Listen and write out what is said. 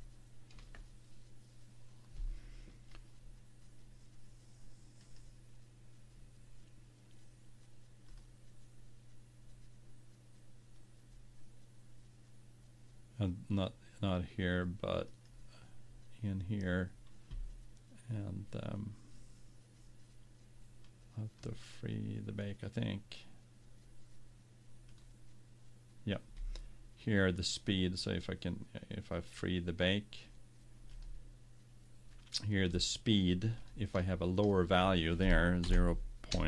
Not here, but in here, and I have to free the bake, I think. Yeah, here the speed. So if I free the bake, here the speed. If I have a lower value there, 0.1